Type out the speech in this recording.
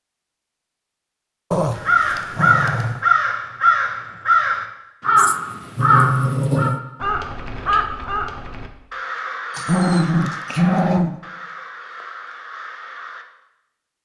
(no speech)